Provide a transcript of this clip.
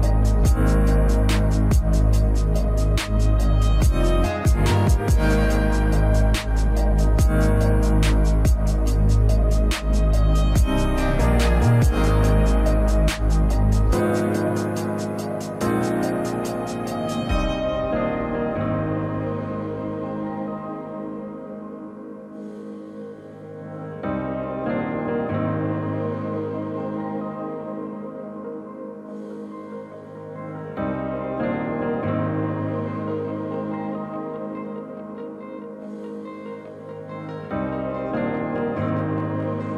(no speech)